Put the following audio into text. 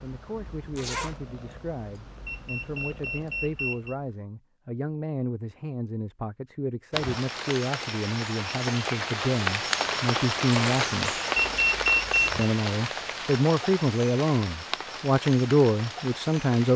In the course which we have attempted to describe, and from which a damp vapor was rising, a young man with his hands in his pockets who had excited much curiosity among the inhabitants of the den might be seen walking, but more frequently alone, watching the door, which sometimes